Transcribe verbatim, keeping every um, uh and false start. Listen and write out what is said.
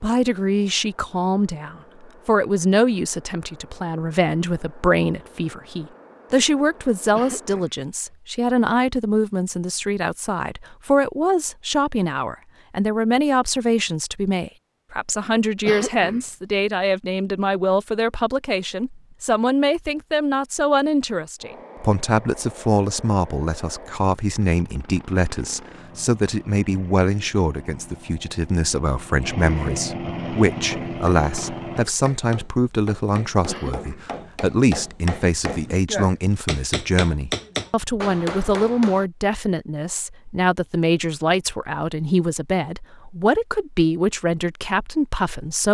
By degrees, she calmed down, for it was no use attempting to plan revenge with a brain at fever heat. Though she worked with zealous diligence, she had an eye to the movements in the street outside, for it was shopping hour, and there were many observations to be made. Perhaps a hundred years hence, the date I have named in my will for their publication, someone may think them not so uninteresting. Upon tablets of flawless marble let us carve his name in deep letters, so that it may be well insured against the fugitiveness of our French memories, which, alas, have sometimes proved a little untrustworthy, at least in face of the age-long infamies of Germany. Off to wonder with a little more definiteness, now that the Major's lights were out and he was abed, what it could be which rendered Captain Puffin so